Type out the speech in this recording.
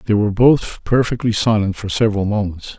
They were both perfectly silent for several moments.